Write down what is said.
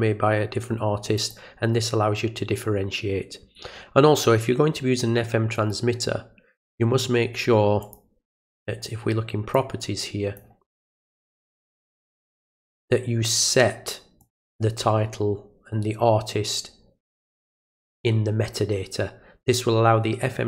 made by a different artist, and this allows you to differentiate. And also, if you're going to use an FM transmitter, you must make sure that if we look in properties here, that you set the title and the artist in the metadata. This will allow the FM